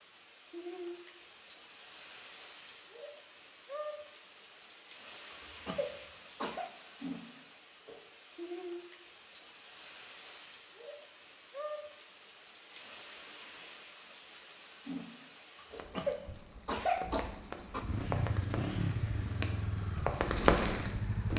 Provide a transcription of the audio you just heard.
(no speech)